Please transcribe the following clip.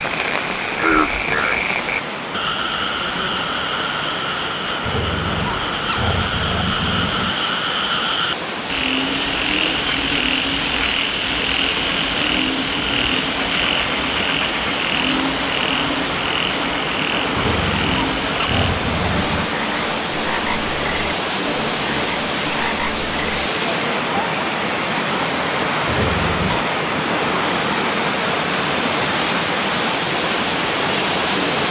(no speech)